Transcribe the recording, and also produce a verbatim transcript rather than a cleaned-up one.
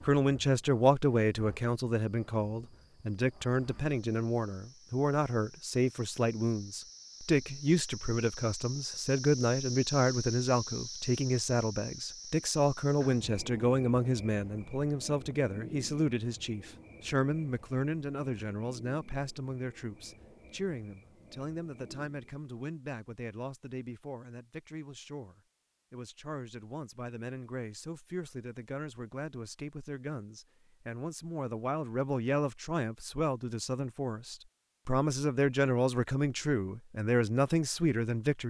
Colonel Winchester walked away to a council that had been called, and Dick turned to Pennington and Warner, who were not hurt, save for slight wounds. Dick, used to primitive customs, said good night and retired within his alcove, taking his saddlebags. Dick saw Colonel Winchester going among his men, and pulling himself together, he saluted his chief. Sherman, McClernand, and other generals now passed among their troops, cheering them, telling them that the time had come to win back what they had lost the day before, and that victory was sure. It was charged at once by the men in gray so fiercely that the gunners were glad to escape with their guns, and once more the wild rebel yell of triumph swelled through the southern forest. Promises of their generals were coming true, and there is nothing sweeter than victory